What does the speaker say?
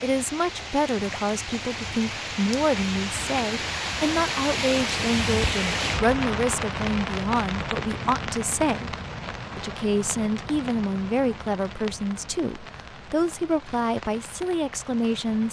It is much better to cause people to think more than we say, and not outrage language and run the risk of going beyond what we ought to say. Such a case, and even among very clever persons too, those who reply by silly exclamations